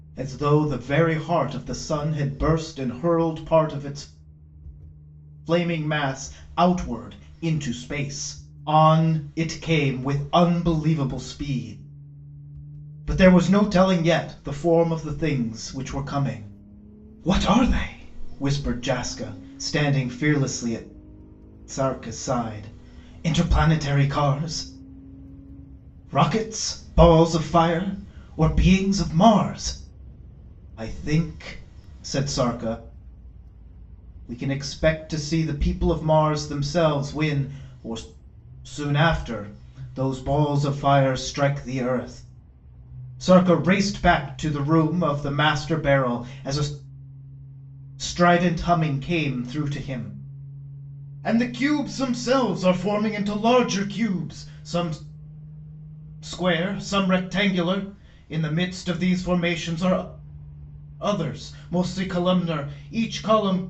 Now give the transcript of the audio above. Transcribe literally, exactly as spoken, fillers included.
as though the very heart of the sun had burst and hurled part of its flaming mass outward into space. On it came with unbelievable speed. But there was no telling yet the form of the things which were coming. "What are they?" whispered Jaska, standing fearlessly at Sarka's side. "Interplanetary cars? Rockets? Balls of fire? Or beings of Mars?" "I think," said Sarka, "we can expect to see the people of Mars themselves when, or soon after, those balls of fire strike the Earth." Sarka raced back to the room of the Master Beryl as a strident humming came through to him. "And the cubes themselves are forming into larger cubes, some square, some rectangular. In the midst of these formations are others, mostly columnar, each column